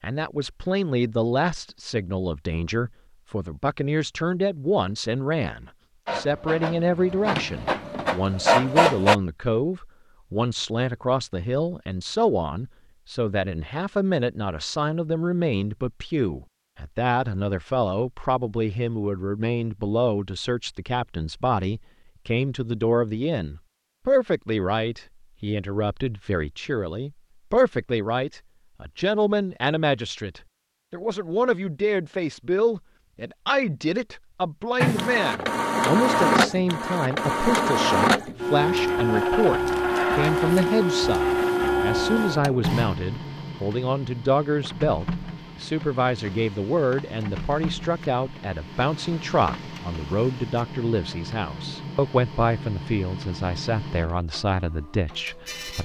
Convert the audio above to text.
and that was plainly the last signal of danger, for the Buccaneers turned at once and ran, separating in every direction, one seaward along the cove, one slant across the hill, and so on, so that in half a minute not a sign of them remained but Pew. At that, another fellow, probably him who had remained below to search the captain's body, came to the door of the inn. "Perfectly right," he interrupted very cheerily. "Perfectly right. A gentleman and a magistrate. There wasn't one of you dared face Bill, and I did it, a blind man." Almost at the same time, a pistol shot, flash, and report came from the hedge side. As soon as I was mounted, holding on to Dogger's belt, the supervisor gave the word, and the party struck out at a bouncing trot on the road to Dr. Livesey's house. Folk went by from the fields as I sat there on the side of the ditch, but